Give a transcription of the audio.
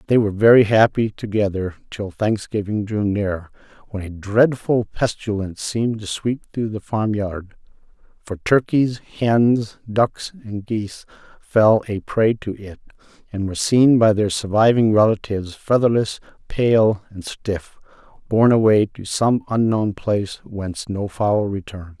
They were very happy together till Thanksgiving drew near, when a dreadful pestilence seemed to sweep through the farmyard. For turkeys, hens, ducks, and geese fell a prey to it, and were seen by their surviving relatives featherless, pale, and stiff, borne away to some unknown place whence no fowl returned.